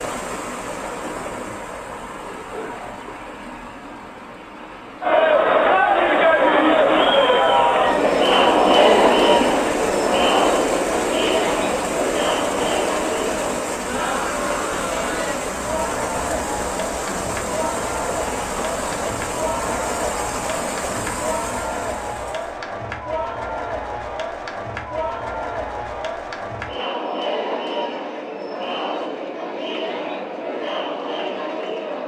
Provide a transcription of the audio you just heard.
(no speech)